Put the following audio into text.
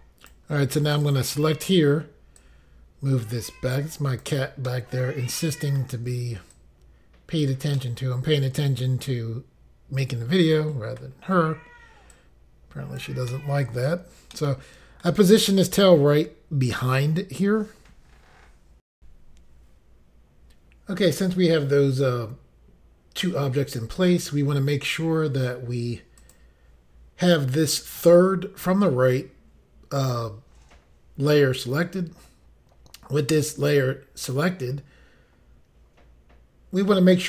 All right, so now I'm going to select here, move this back. It's my cat back there insisting to be paid attention to. I'm paying attention to making the video rather than her. Apparently she doesn't like that. So I position this tail right behind it here. Okay, since we have those two objects in place, we want to make sure that we have this third from the right layer selected. With this layer selected, we want to make